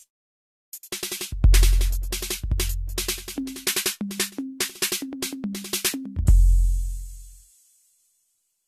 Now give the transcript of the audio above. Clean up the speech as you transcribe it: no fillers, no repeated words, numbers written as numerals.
(no speech)